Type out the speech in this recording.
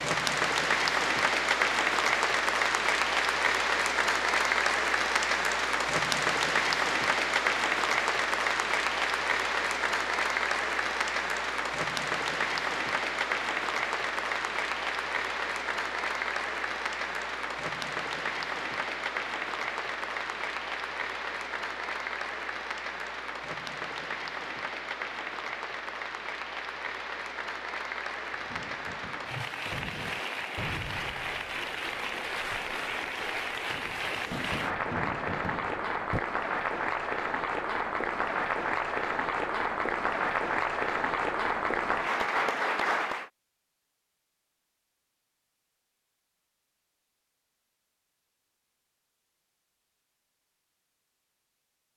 (no speech)